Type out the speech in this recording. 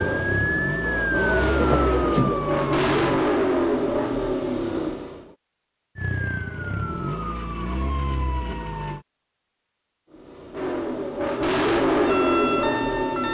(no speech)